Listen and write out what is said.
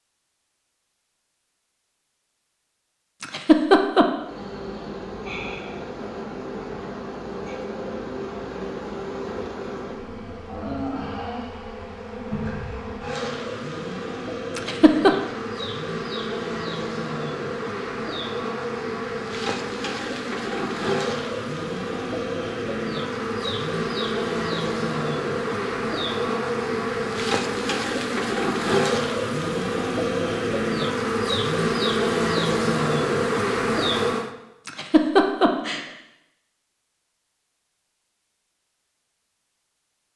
(no speech)